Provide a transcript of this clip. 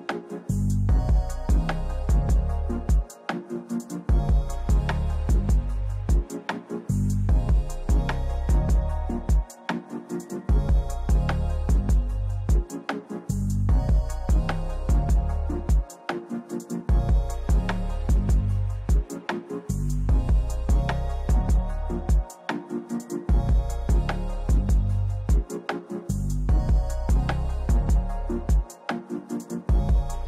(no speech)